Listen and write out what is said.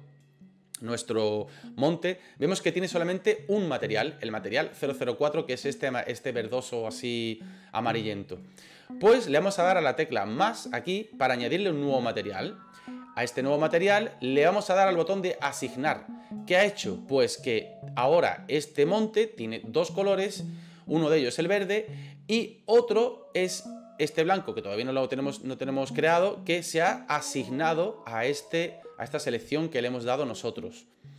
nuestro monte, vemos que tiene solamente un material, el material 004, que es este verdoso así amarillento. Pues le vamos a dar a la tecla más aquí para añadirle un nuevo material. A este nuevo material le vamos a dar al botón de asignar. ¿Qué ha hecho? Pues que ahora este monte tiene dos colores, uno de ellos el verde y otro es este blanco, que todavía no tenemos creado, que se ha asignado a esta selección que le hemos dado nosotros.